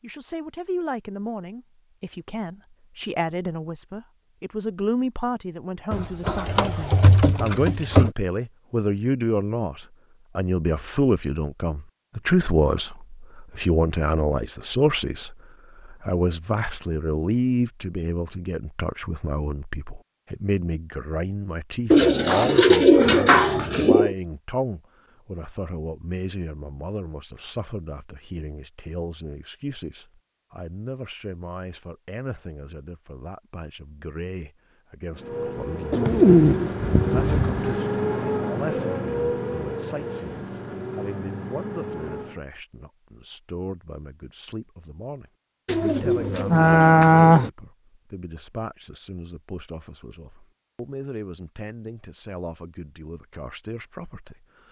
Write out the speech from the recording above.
You shall say whatever you like in the morning, if you can," she added in a whisper. It was a gloomy party that went home through the soft evening. "I'm going to see Paley, whether you do or not, and you'll be a fool if you don't come." The truth was, if you want to analyse the sources, I was vastly relieved to be able to get in touch with my own people. It made me grind my teeth and lying tongue when I thought of what Maisie and my mother must have suffered after hearing his tales and excuses. I'd never strain my eyes for anything as I did for that batch of grey against the clouds. I left him and went sightseeing, having been wonderfully refreshed and up and restored by my good sleep of the morning. The telegram to be dispatched as soon as the post office was open told me that he was intending to sell off a good deal of the Carstairs property,